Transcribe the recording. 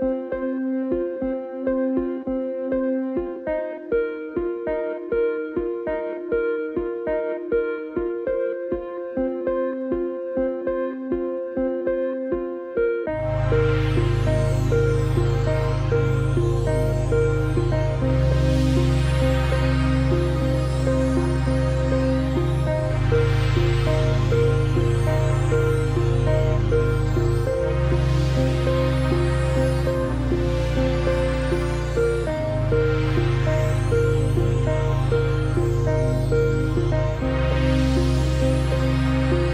(no speech)